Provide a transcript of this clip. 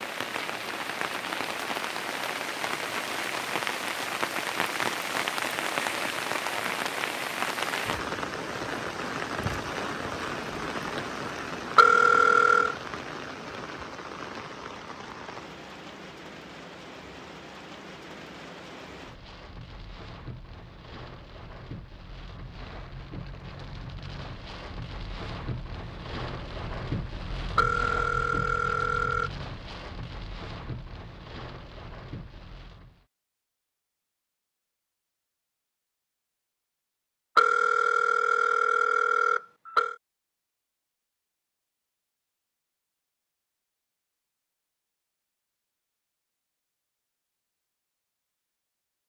(no speech)